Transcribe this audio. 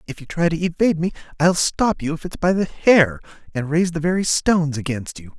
If you try to evade me, I'll stop you if it's by the hair, and raise the very stones against you.